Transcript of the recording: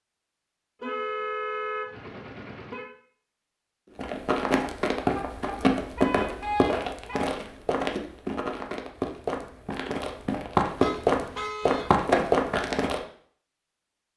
(no speech)